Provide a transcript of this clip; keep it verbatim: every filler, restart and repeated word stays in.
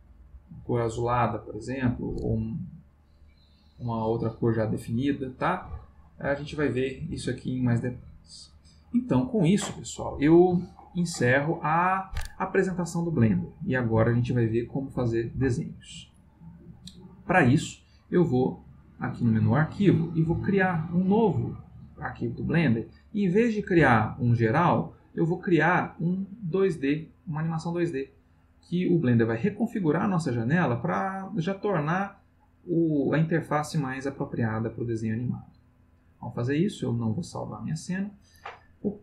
cor azulada, por exemplo, ou um, uma outra cor já definida, tá? A gente vai ver isso aqui em mais detalhes. Então, com isso, pessoal, eu encerro a apresentação do Blender. E agora a gente vai ver como fazer desenhos. Para isso, eu vou aqui no menu Arquivo e vou criar um novo arquivo do Blender. E em vez de criar um geral, eu vou criar um dois D, uma animação dois D, que o Blender vai reconfigurar a nossa janela para já tornar o, a interface mais apropriada para o desenho animado. Ao fazer isso, eu não vou salvar a minha cena.